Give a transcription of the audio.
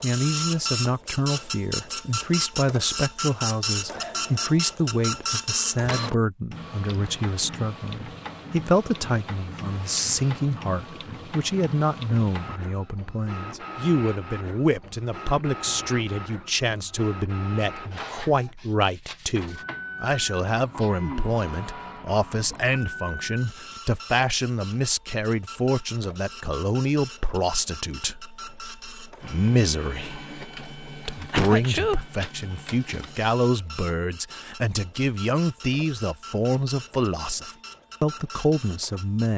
The uneasiness of nocturnal fear, increased by the spectral houses, increased the weight of the sad burden under which he was struggling. He felt a tightening on his sinking heart which he had not known on the open plains. You would have been whipped in the public street had you chanced to have been met, and quite right, too. I shall have for employment, office, and function to fashion the miscarried fortunes of that colonial prostitute. Misery. To bring to perfection future gallows birds, and to give young thieves the forms of philosophy. Felt the coldness of men.